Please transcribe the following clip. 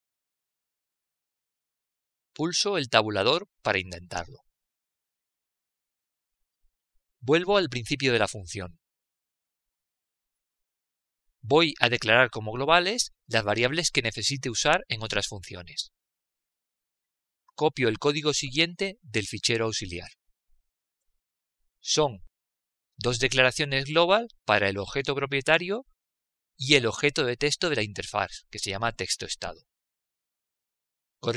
Pulso el tabulador para intentarlo. Vuelvo al principio de la función. Voy a declarar como globales las variables que necesite usar en otras funciones. Copio el código siguiente del fichero auxiliar. Son 2 declaraciones global para el objeto propietario y el objeto de texto de la interfaz, que se llama texto estado.